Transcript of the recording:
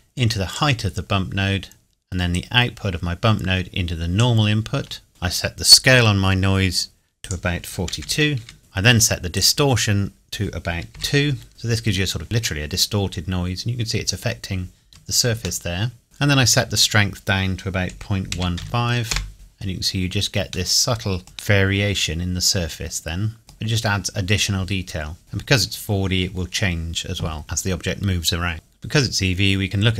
into the height of the bump node, and then the output of my bump node into the normal input. I set the scale on my noise to about 42. I then set the distortion to about 2. So this gives you sort of literally a distorted noise, and you can see it's affecting the surface there. And then I set the strength down to about 0.15, and you can see you just get this subtle variation in the surface then. It just adds additional detail, and because it's 4D it will change as well as the object moves around. Because it's EV, we can look at